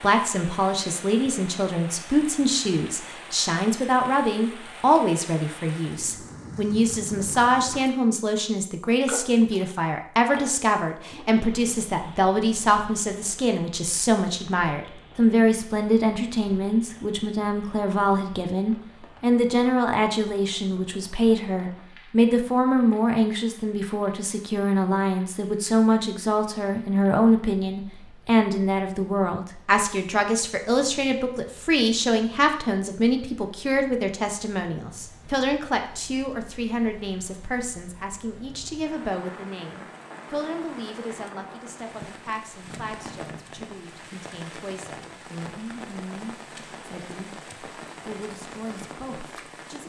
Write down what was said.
Blackstone polishes ladies' and children's boots and shoes, shines without rubbing, always ready for use. When used as a massage, Sandholm's lotion is the greatest skin beautifier ever discovered and produces that velvety softness of the skin which is so much admired. Some very splendid entertainments which Madame Clairval had given, and the general adulation which was paid her, made the former more anxious than before to secure an alliance that would so much exalt her in her own opinion and in that of the world. Ask your druggist for illustrated booklet free showing halftones of many people cured with their testimonials. Children collect 200 or 300 names of persons, asking each to give a bow with the name. Children believe it is unlucky to step on the tacks and flagstones which are believed to contain poison. They will destroy us both.